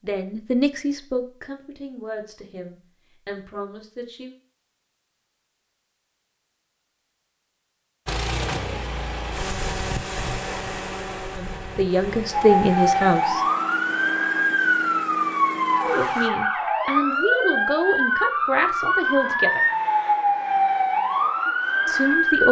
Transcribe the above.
Then the nixy spoke comforting words to him, and promised that she the youngest thing in his house with me, and we will go and cut grass on the hill together. Soon the